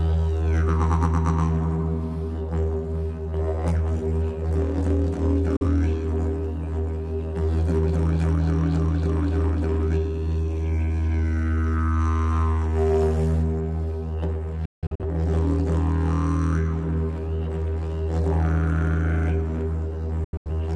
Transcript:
(no speech)